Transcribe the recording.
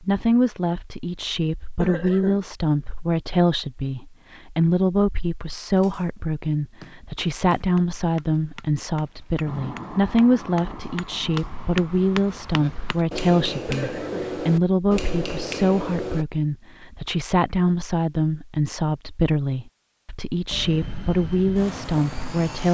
Nothing was left to each sheep but a wee little stump where a tail should be, and Little Bo Peep was so heartbroken that she sat down beside them and sobbed bitterly. Nothing was left to each sheep but a wee little stump where a tail should be, and Little Bo Peep was so heartbroken that she sat down beside them and sobbed bitterly. To each sheep but a wee little stump where a tail